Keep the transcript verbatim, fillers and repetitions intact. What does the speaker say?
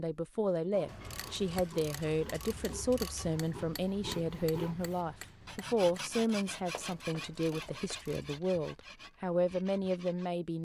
Before they left, she had there heard a different sort of sermon from any she had heard in her life. Before, sermons have something to do with the history of the world. However, many of them may be